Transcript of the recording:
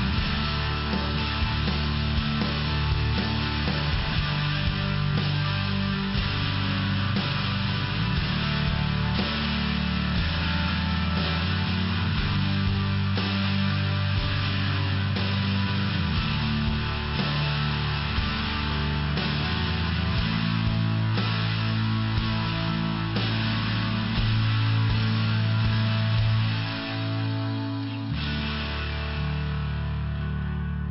(no speech)